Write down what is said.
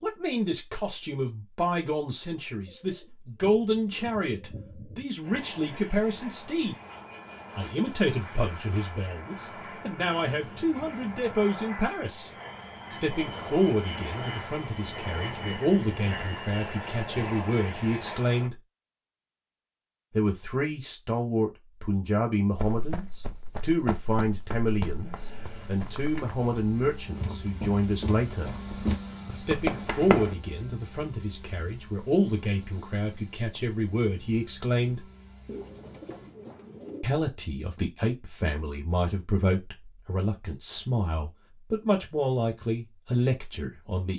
What mean this costume of bygone centuries, this golden chariot, these richly caparisoned steeds? I imitated Punch and his bells, and now I have 200 depots in Paris." Stepping forward again to the front of his carriage, where all the gaping crowd could catch every word, he exclaimed, "There were 3 stalwart Punjabi Mahomedans, 2 refined Tamilians, and 2 Mahomedan merchants who joined us later." Stepping forward again to the front of his carriage, where all the gaping crowd could catch every word, he exclaimed, "The locality of the ape family might have provoked a reluctant smile, but much more likely a lecture on the